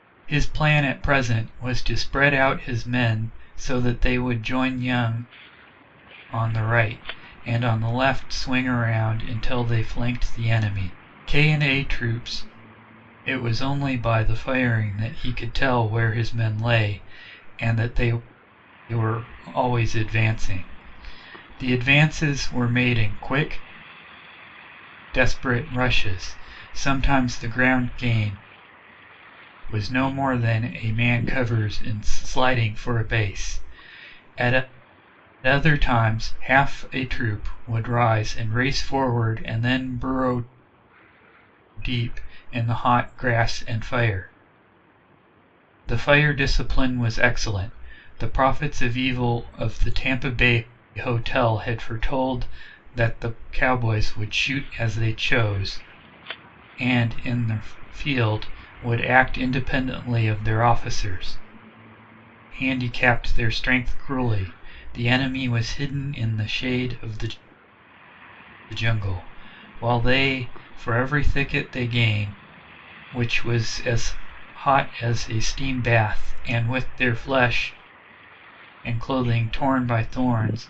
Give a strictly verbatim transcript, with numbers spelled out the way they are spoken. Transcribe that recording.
His plan at present was to spread out his men so that they would join Young on the right, and on the left swing around until they flanked the enemy. K and A Troops, it was only by the firing that he could tell where his men lay, and that they were always advancing. The advances were made in quick, desperate rushes. Sometimes the ground gain was no more than a man covers in sliding for a base. At other times, half a troop would rise and race forward and then burrow deep in the hot grass and fire. The fire discipline was excellent. The prophets of evil of the Tampa Bay Hotel had foretold that the cowboys would shoot as they chose, and in the field would act independently of their officers, handicapped their strength cruelly. The enemy was hidden in the shade of the jungle, while they, for every thicket they gained, which was as hot as a steam bath, and with their flesh and clothing torn by thorns,